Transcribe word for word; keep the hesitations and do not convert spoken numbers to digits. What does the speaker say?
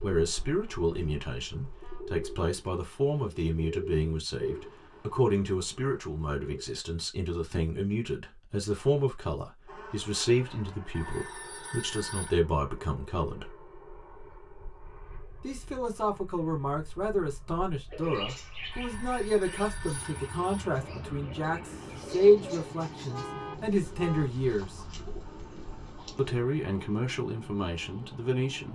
whereas spiritual immutation takes place by the form of the immuter being received according to a spiritual mode of existence into the thing immuted, as the form of colour is received into the pupil, which does not thereby become coloured. These philosophical remarks rather astonished Dora, who was not yet accustomed to the contrast between Jack's sage reflections and his tender years. Military and commercial information to the Venetians